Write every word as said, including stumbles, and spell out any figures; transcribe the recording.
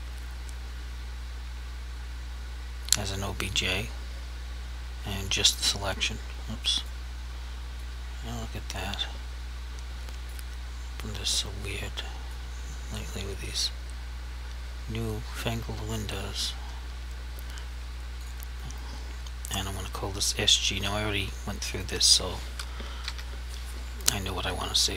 as an O B J and just the selection. Oops. Now look at that. I'm just so weird lately with these new fangled windows. And I'm going to call this S G. Now I already went through this, so I know what I want to see.